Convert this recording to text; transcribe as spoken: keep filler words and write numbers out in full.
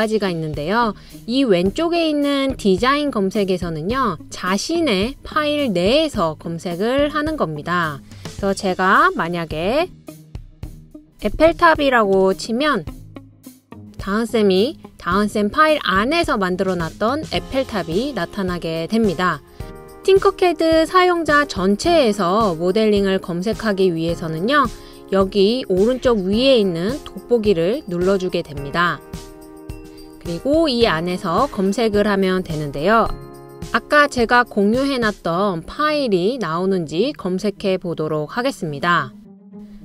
가지가 있는데요. 이 왼쪽에 있는 디자인 검색에서는요, 자신의 파일 내에서 검색을 하는 겁니다. 그래서 제가 만약에 에펠탑이라고 치면 다은쌤이 다은쌤 파일 안에서 만들어 놨던 에펠탑이 나타나게 됩니다. 팅커캐드 사용자 전체에서 모델링을 검색하기 위해서는요, 여기 오른쪽 위에 있는 돋보기를 눌러주게 됩니다. 그리고 이 안에서 검색을 하면 되는데요. 아까 제가 공유해놨던 파일이 나오는지 검색해 보도록 하겠습니다.